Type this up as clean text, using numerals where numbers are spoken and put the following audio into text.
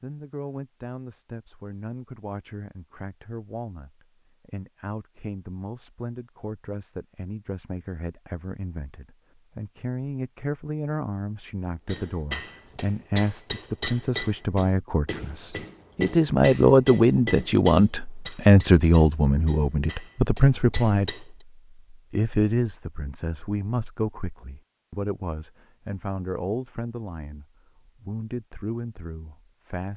Then the girl went down the steps where none could watch her, and cracked her walnut, and out came the most splendid court dress that any dressmaker had ever invented. Then, carrying it carefully in her arms, she knocked at the door, and asked if the princess wished to buy a court dress. "It is my lord the Wind that you want," answered the old woman who opened it. But the prince replied, "If it is the princess, we must go quickly." But it was, and found her old friend the lion, wounded through and through, fast